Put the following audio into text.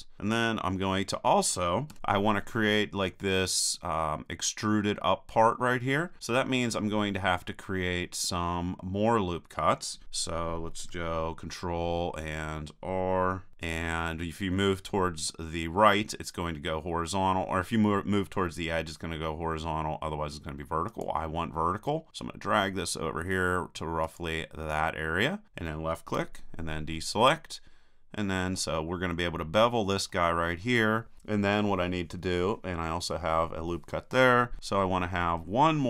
And then I'm going to also, I want to create like this extruded up part right here. So that means I'm going to have to create some more loop cuts. So let's go Control and R. And if you move towards the right, it's going to go horizontal. Or if you move towards the edge, it's going to go horizontal. Otherwise, it's going to be vertical. I want vertical. So I'm going to drag this over here to roughly that area. And then left click and then deselect. And then, so we're going to be able to bevel this guy right here. And then what I need to do, and I also have a loop cut there. So I want to have one